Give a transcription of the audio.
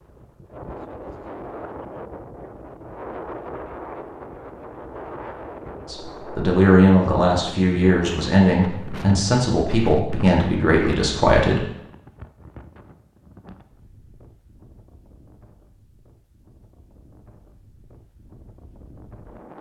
The delirium of the last few years was ending, and sensible people began to be greatly disquieted.